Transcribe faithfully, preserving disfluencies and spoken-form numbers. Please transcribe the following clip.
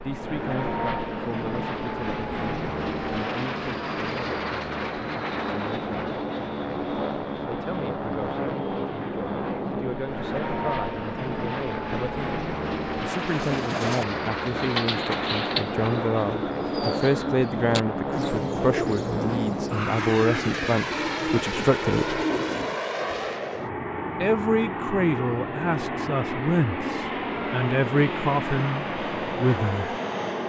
These three kinds of craft form the lesser fertility engine and any sort of They tell me, Frugoso, you are going to save the bride and attend to the maid at Cabotina. The superintendent of the men, after receiving the instructions of John Galal, had first cleared the ground of the creepers, brushwood, weeds, and arborescent plants which obstructed it. Every cradle asks us whence, and every coffin whither.